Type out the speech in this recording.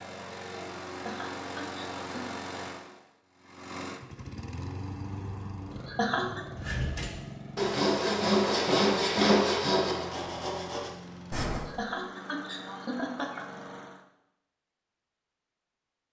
(no speech)